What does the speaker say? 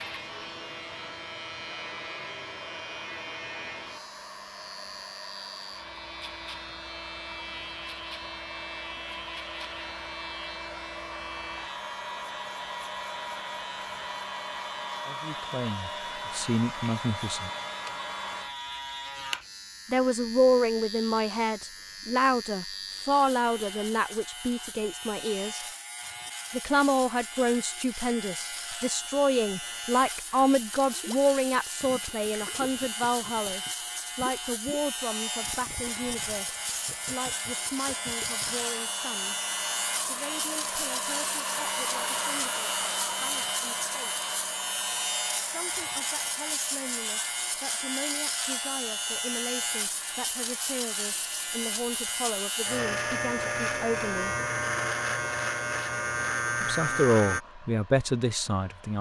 Every plane of scenic magnificence. There was a roaring within my head, louder, far louder than that which beat against my ears. The clamour had grown stupendous, destroying, like armoured gods roaring at swordplay in 100 Valhallas, like the war drums of battling universe, like the smitings of roaring suns. The radiant pillar hurtled upward like a thunderbolt, vanished in space. Something of that hellish loneliness, that demoniac desire for immolation that had assailed us in the haunted hollow of the ruins began to creep over me. Perhaps after all, we are better this side of the